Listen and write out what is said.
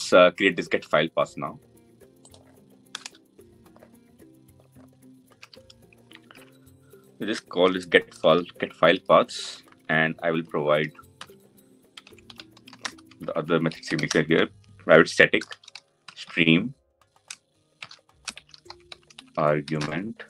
create this get file pass now. So just call this get file paths, and I will provide the other method signature here. Private static stream argument